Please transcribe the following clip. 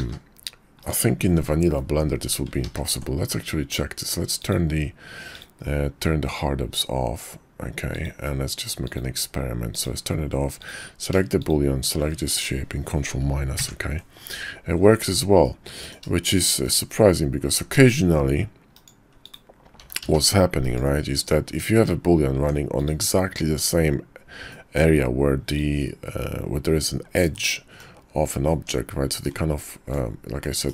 I think in the vanilla Blender this would be impossible. Let's actually check this. Let's turn the hard ups off. Okay, and let's just make an experiment. So let's turn it off, select the boolean, select this shape in Ctrl-. Okay, it works as well, which is surprising, because occasionally what's happening, right, is that if you have a boolean running on exactly the same area where there is an edge of an object, right, so they kind of like I said,